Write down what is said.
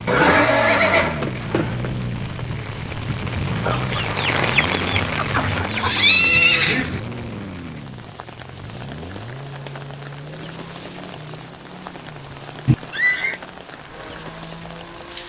(no speech)